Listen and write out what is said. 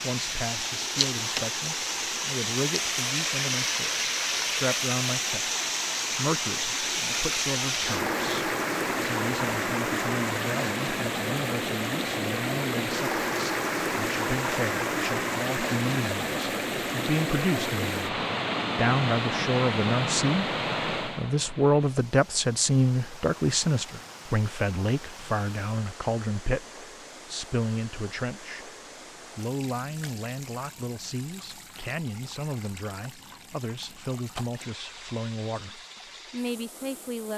Once past this field inspection, I would rig it for use under my ship, strapped around my chest. Mercury, the Quicksilver terms. The reason I think the command is valued is the universal use of animal substance, which big care check all human beings, is being produced in the world. Down by the shore of the North Sea, this world of the depths had seemed darkly sinister. Ring-fed lake, far down in a cauldron pit, spilling into a trench. Low-lying, landlocked little seas, canyons, some of them dry, others filled with tumultuous, flowing water. Maybe safely left.